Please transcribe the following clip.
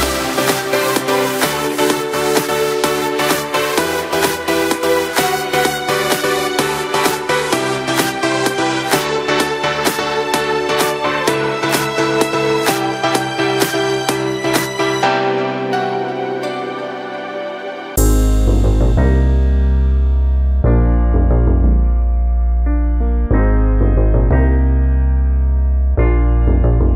(no speech)